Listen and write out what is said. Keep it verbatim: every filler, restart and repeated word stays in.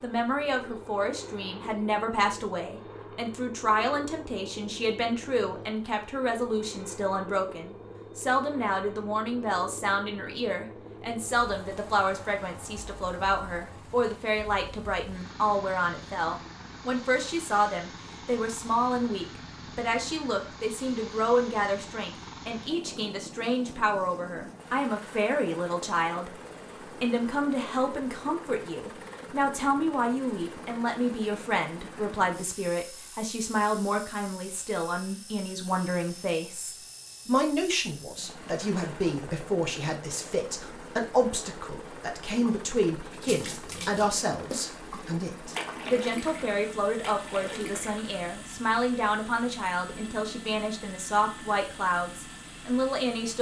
The memory of her forest dream had never passed away, and through trial and temptation she had been true and kept her resolution still unbroken. Seldom now did the warning bells sound in her ear, and seldom did the flower's fragrance cease to float about her, or the fairy light to brighten all whereon it fell. When first she saw them, they were small and weak, but as she looked they seemed to grow and gather strength, and each gained a strange power over her. "I am a fairy, little child, and am come to help and comfort you. Now tell me why you weep, and let me be your friend," replied the spirit, as she smiled more kindly still on Annie's wondering face. "My notion was that you had been, before she had this fit, an obstacle that came between him and ourselves and it." The gentle fairy floated upward through the sunny air, smiling down upon the child until she vanished in the soft white clouds, and little Annie stood